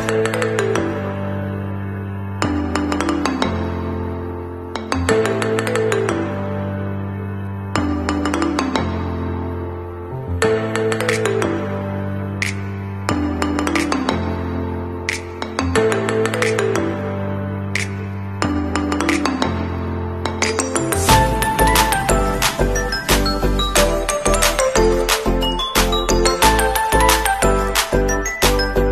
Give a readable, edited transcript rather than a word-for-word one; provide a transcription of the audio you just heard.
(no speech)